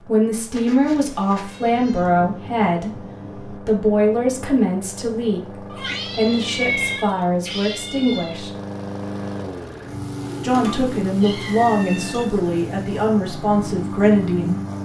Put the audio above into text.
When the steamer was off Flamborough Head, the boilers commenced to leak, and the ship's fires were extinguished. John took it and looked long and soberly at the unresponsive Grenadine.